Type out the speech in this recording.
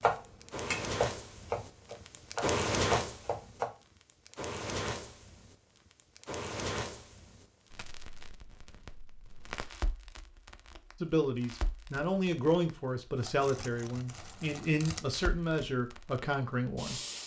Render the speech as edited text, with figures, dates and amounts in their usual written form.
Abilities, not only a growing force, but a salutary one, and in a certain measure, a conquering one.